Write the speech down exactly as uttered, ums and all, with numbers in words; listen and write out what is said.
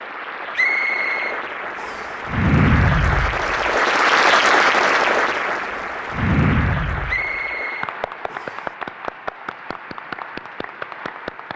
(no speech)